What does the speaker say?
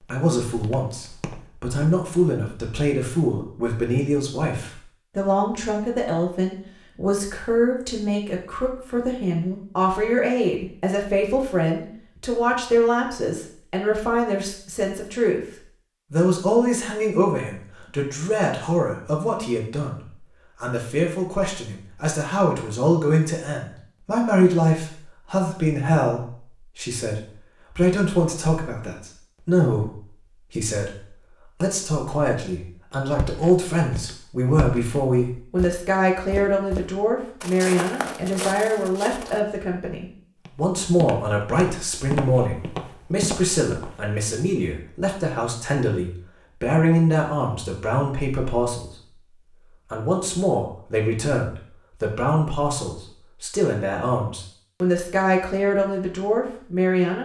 I was a fool once, but I'm not fool enough to play the fool with Benilio's wife. The long trunk of the elephant was curved to make a crook for the handle. Offer your aid as a faithful friend to watch their lapses and refine their sense of truth. There was always hanging over him the dread horror of what he had done, and the fearful questioning as to how it was all going to end. My married life hath been hell, she said, but I don't want to talk about that. No, he said, let's talk quietly and like the old friends we were before we... When the sky cleared, only the dwarf, Mariana, and Desire were left of the company. Once more on a bright spring morning, Miss Priscilla and Miss Amelia left the house tenderly, bearing in their arms the brown paper parcels. And once more they returned, the brown parcels still in their arms. When the sky cleared, only the dwarf, Mariana,